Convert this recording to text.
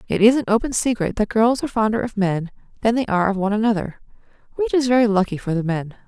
It is an open secret that girls are fonder of men than they are of one another, which is very lucky for the men.